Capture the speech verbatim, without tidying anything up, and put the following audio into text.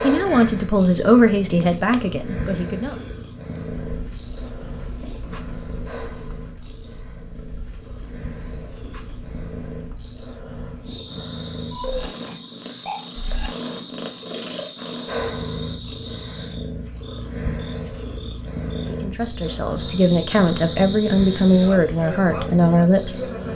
He now wanted to pull his over-hasty head back again, but he could not. We can trust ourselves to give an account of every unbecoming word in our heart and on our lips.